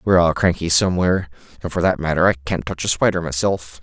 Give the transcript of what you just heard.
We're all cranky somewhere, and for that matter, I can't touch a spider myself.